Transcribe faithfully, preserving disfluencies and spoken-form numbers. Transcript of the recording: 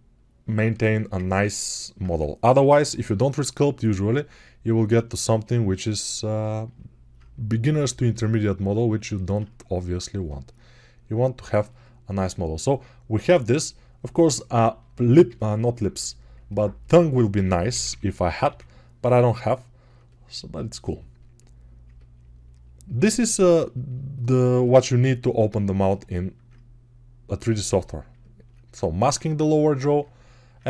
maintain a nice model. Otherwise, if you don't resculpt, usually you will get to something which is uh, beginners to intermediate model, which you don't obviously want. You want to have a nice model. So we have this. Of course, uh, lip, uh, not lips, but tongue will be nice if I had, but I don't have. So, but it's cool. This is uh, the what you need to open the mouth in a three D software. So masking the lower jaw